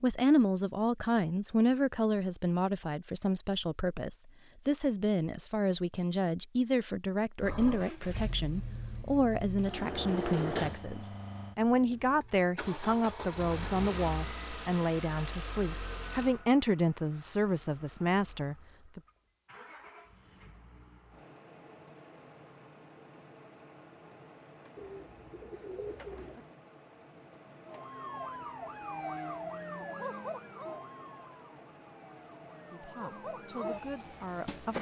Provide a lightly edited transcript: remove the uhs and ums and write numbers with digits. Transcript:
With animals of all kinds, whenever colour has been modified for some special purpose, this has been, as far as we can judge, either for direct or indirect protection, or as an attraction between the sexes. And when he got there, he hung up the robes on the wall and lay down to sleep. Having entered into the service of this master, till the goods are of